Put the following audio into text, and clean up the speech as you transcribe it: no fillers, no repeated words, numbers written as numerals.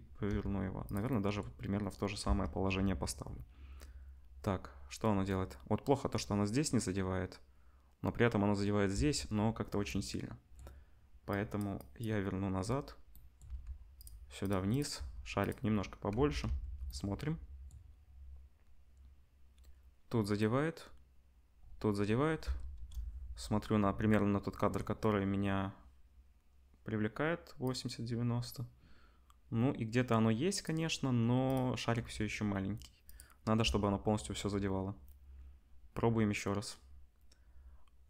поверну его. Наверное, даже примерно в то же самое положение поставлю. Так, что оно делает? Вот плохо то, что оно здесь не задевает, но при этом оно задевает здесь, но как-то очень сильно. Поэтому я верну назад, сюда вниз, шарик немножко побольше, смотрим. Тут задевает, смотрю примерно на тот кадр, который меня привлекает, 80-90. Ну и где-то оно есть, конечно, но шарик все еще маленький. Надо, чтобы оно полностью все задевало. Пробуем еще раз.